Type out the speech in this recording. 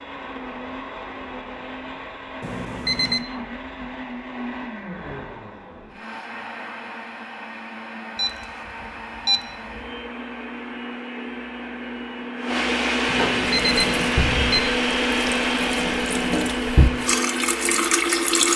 (no speech)